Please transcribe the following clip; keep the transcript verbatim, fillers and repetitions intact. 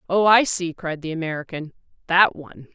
"Oh, I see," cried the American. "That one."